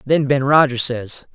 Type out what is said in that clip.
Then Ben Rogers says,